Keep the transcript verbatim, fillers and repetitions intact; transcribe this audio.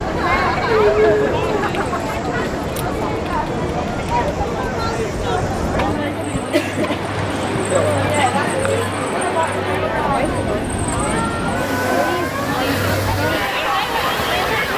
(no speech)